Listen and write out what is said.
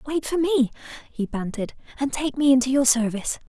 Wait for me, he bantered, and take me into your service.